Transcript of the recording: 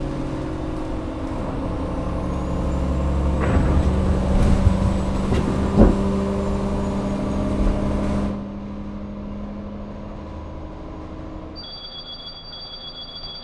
(no speech)